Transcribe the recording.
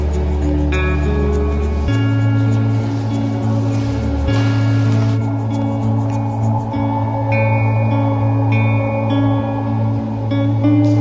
(no speech)